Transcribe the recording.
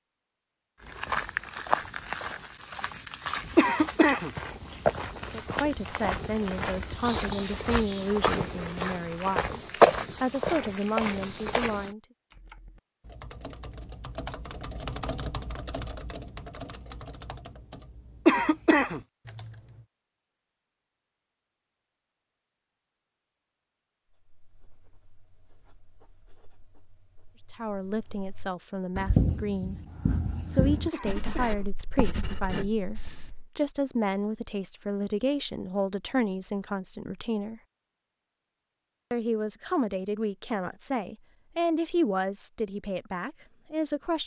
What quite upsets any of those taunting and defaming allusions in The Merry Wives. At the foot of the monument is a line to tower lifting itself from the massive green. So each estate hired its priests by the year, just as men with a taste for litigation hold attorneys in constant retainer. Whether he was accommodated we cannot say, and if he was, did he pay it back, is a question